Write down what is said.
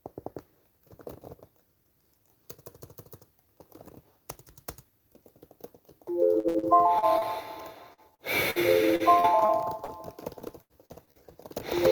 (no speech)